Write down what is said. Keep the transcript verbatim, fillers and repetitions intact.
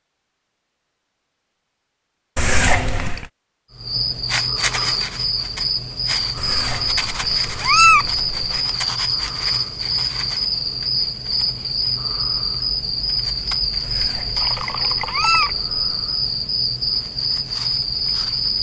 (no speech)